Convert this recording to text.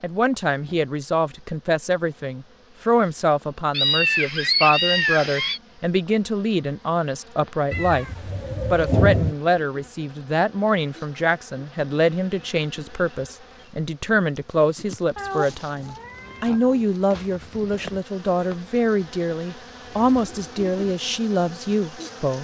At one time he had resolved to confess everything, throw himself upon the mercy of his father and brother, and begin to lead an honest, upright life. But a threatening letter received that morning from Jackson had led him to change his purpose, and determine to close his lips for a time. "I know you love your foolish little daughter very dearly, almost as dearly as she loves you, Bo,"